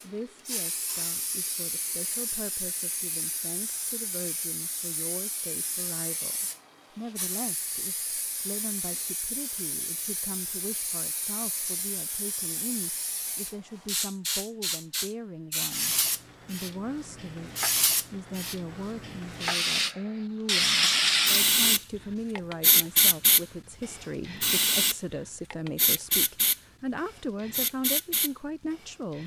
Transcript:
This fiesta is for the special purpose of giving thanks to the Virgin for your safe arrival. Nevertheless, if driven by stupidity, it should come to wish for itself what we are taking in, if there should be some bold and daring one. And the worst of it is that we are working toward our own ruin. I tried to familiarize myself with its history, its exodus, if I may so speak, and afterwards I found everything quite natural.